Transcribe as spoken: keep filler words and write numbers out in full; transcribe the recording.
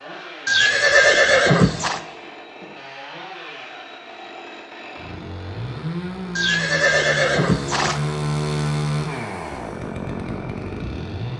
(no speech)